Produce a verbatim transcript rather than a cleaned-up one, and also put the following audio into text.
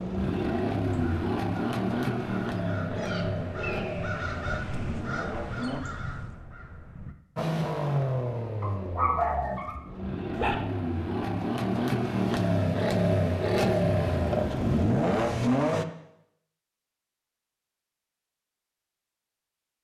(no speech)